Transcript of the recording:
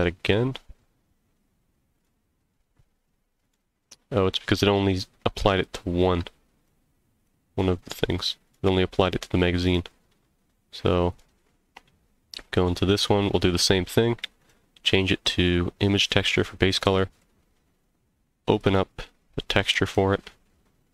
that again. Oh, it's because it only applied it to one of the things. It only applied it to the magazine. So, go into this one, we'll do the same thing. Change it to image texture for base color. Open up the texture for it.